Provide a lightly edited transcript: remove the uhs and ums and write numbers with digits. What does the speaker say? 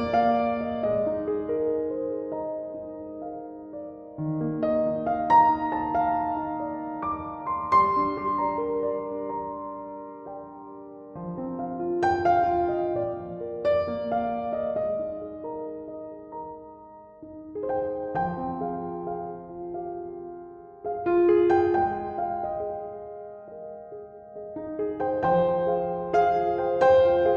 (no speech)